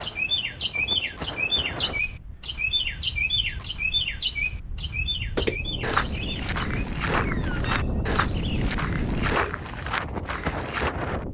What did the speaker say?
(no speech)